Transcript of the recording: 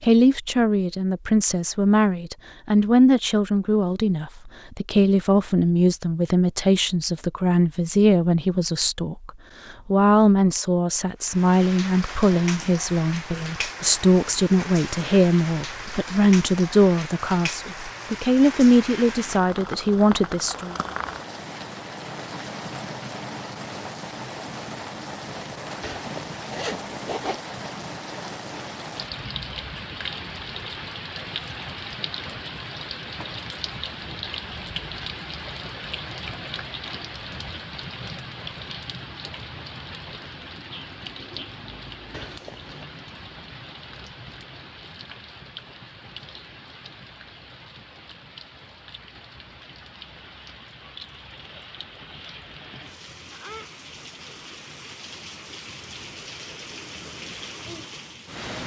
Caliph Chariot and the princess were married, and when their children grew old enough, the Caliph often amused them with imitations of the Grand Vizier when he was a stork, while Mansur sat smiling and pulling his long beard. The storks did not wait to hear more, but ran to the door of the castle. The Caliph immediately decided that he wanted this stork.